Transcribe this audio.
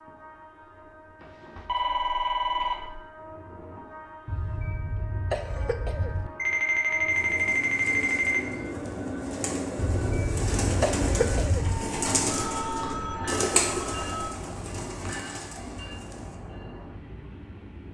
(no speech)